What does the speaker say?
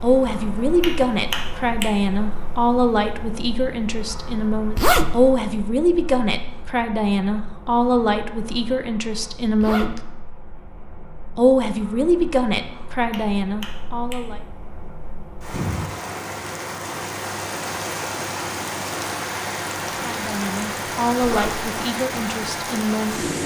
Oh, have you really begun it? Cried Diana, all alight with eager interest in a moment. Oh, have you really begun it? Cried Diana, all alight with eager interest in a moment. Oh, have you really begun it? Cried Diana, all alight. All alight with eager interest in a moment.